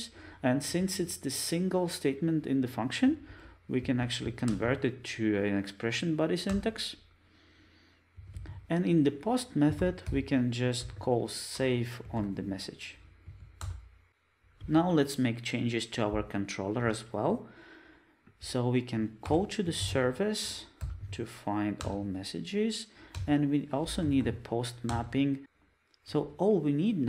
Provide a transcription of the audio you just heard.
And since it's the single statement in the function, we can actually convert it to an expression body syntax. And in the post method, we can just call save on the message. Now let's make changes to our controller as well. So we can call to the service to find all messages, and we also need a post mapping. So all we need